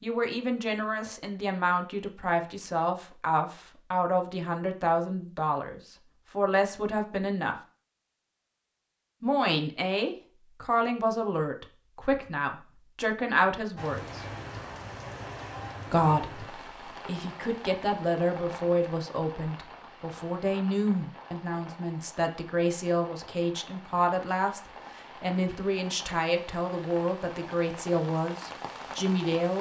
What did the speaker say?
You were even generous in the amount you deprived yourself of out of the $100,000, for less would have been enough." "Moin, eh?" Carling was alert, quick now, jerking out his words. "God, if he could get that letter before it was opened, before they knew announcements that the Gray Seal was caged in part at last, and in 3-inch type tell the world that the Great Seal was Jimmie Dale